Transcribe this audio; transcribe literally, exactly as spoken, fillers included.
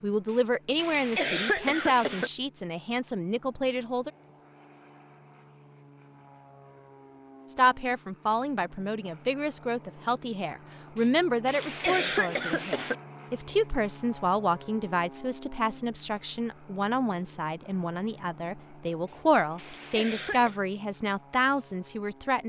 We will deliver anywhere in the city ten thousand sheets in a handsome nickel-plated holder. Stop hair from falling by promoting a vigorous growth of healthy hair. Remember that it restores color to the hair. If two persons while walking divide so as to pass an obstruction, one on one side and one on the other, they will quarrel. Same discovery has now thousands who were threatened